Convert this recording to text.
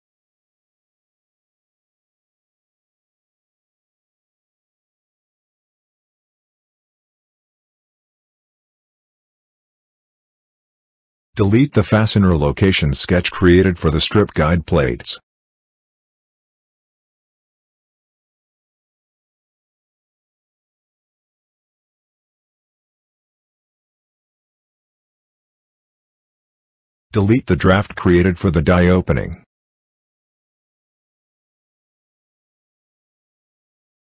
Delete the fastener location sketch created for the strip guide plates. Delete the draft created for the die opening.